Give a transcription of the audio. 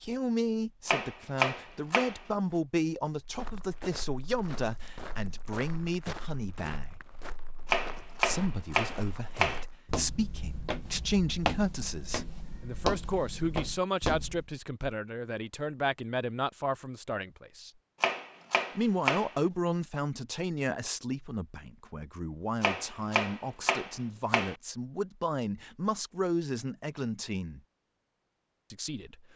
"Kill me," said the clown, "the red bumblebee on the top of the thistle yonder, and bring me the honey bag." Somebody was overhead, speaking, exchanging courtesies. In the first course, Hugi so much outstripped his competitor that he turned back and met him not far from the starting place. Meanwhile, Oberon found Titania asleep on a bank where grew wild thyme, oxlet and violets, and woodbine, musk roses and eglantine. Succeeded,